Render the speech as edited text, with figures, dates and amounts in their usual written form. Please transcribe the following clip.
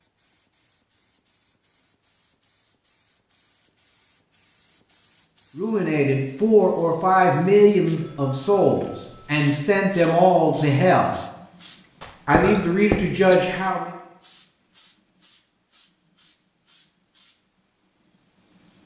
ruinated 4 or 5 millions of souls and sent them all to hell. I leave the reader to judge how